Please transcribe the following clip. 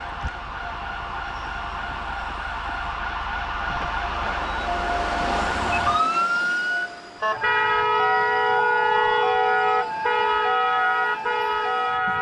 (no speech)